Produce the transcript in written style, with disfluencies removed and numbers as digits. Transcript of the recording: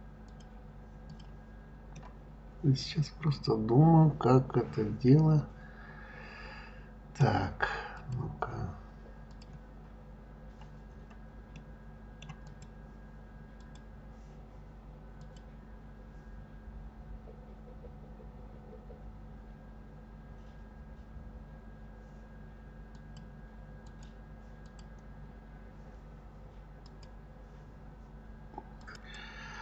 И сейчас просто думаю, как это дело. Так, ну-ка.